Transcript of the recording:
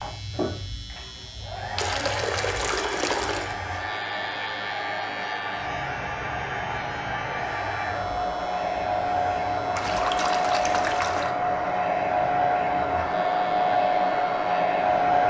(no speech)